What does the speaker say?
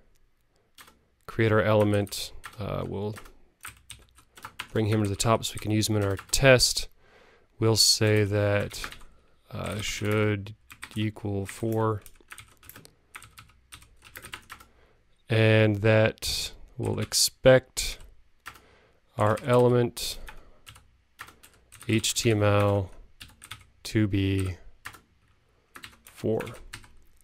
create our element. We'll bring him to the top so we can use him in our test. We'll say that should equal 4, and that we'll expect our element HTML to be 4.